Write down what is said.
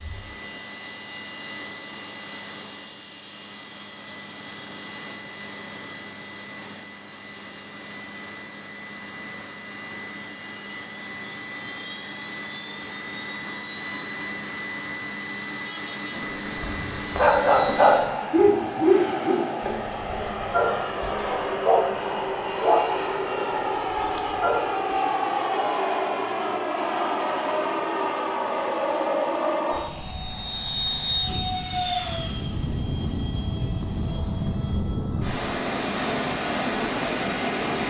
(no speech)